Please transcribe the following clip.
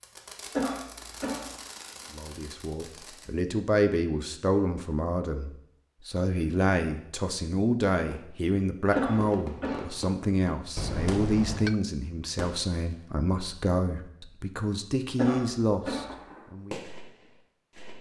Mouldius walked. The little baby was stolen from Arden. So he lay, tossing all day, hearing the black mole or something else say all these things and himself saying, I must go, because Dickie is lost.